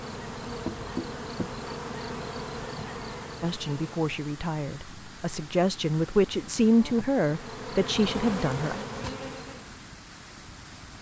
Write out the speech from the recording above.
Before she retired, a suggestion with which it seemed to her that she should have done her.